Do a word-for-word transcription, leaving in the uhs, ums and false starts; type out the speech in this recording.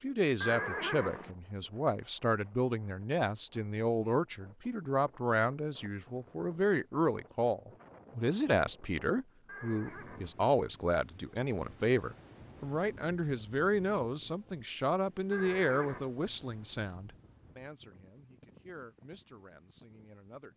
few days after Chebec and his wife started building their nest in the old orchard, Peter dropped around as usual for a very early call. "What is it?" asked Peter, who is always glad to do anyone a favor. From right under his very nose something shot up into the air with a whistling sound. When he answered him, he could hear Mister Wren singing in another